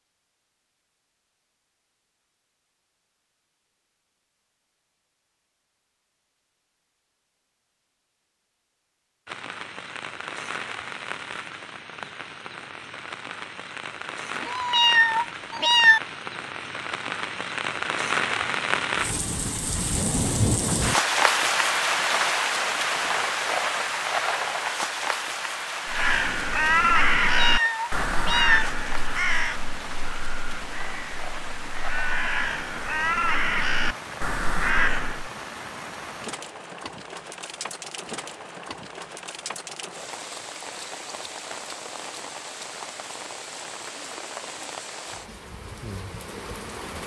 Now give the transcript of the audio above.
(no speech)